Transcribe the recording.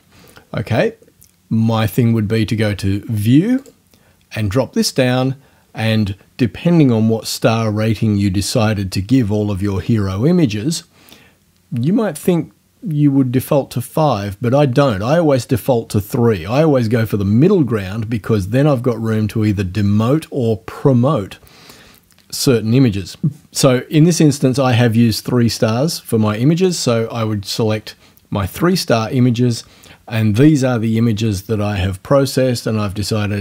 Okay, my thing would be to go to View and drop this down, and depending on what star rating you decided to give all of your hero images, you might think you would default to 5, but I don't. I always default to 3. I always go for the middle ground because then I've got room to either demote or promote certain images. So in this instance, I have used 3 stars for my images, so I would select my 3-star images, and these are the images that I have processed, and I've decided